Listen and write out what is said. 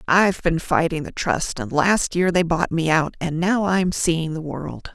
I've been fighting the trust, and last year they bought me out, and now I'm seeing the world.